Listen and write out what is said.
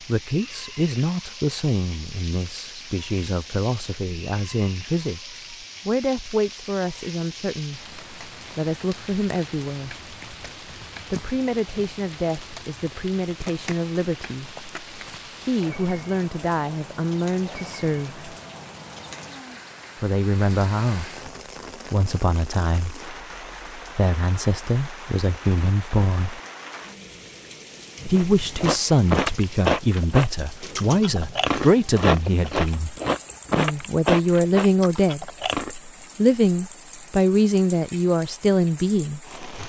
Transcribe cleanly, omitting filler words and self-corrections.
The case is not the same in this species of philosophy as in physics. Where death waits for us is uncertain. Let us look for him everywhere. The premeditation of death is the premeditation of liberty. He who has learned to die has unlearned to serve. For they remember how, once upon a time, their ancestor was a human boy. He wished his son to become even better, wiser, greater than he had been. And whether you are living or dead, living by reason that you are still in being,